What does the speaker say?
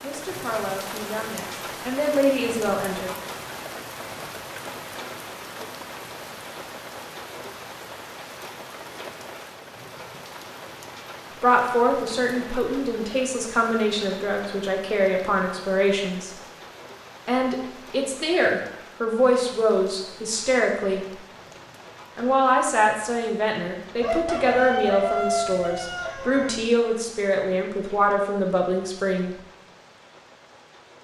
Mr. Carlyle came down next, and then Lady Isabel entered. Brought forth a certain potent and tasteless combination of drugs which I carry upon explorations. And it's there! Her voice rose hysterically. And while I sat studying Ventnor, they put together a meal from the stores, brewed tea over the spirit lamp with water from the bubbling spring.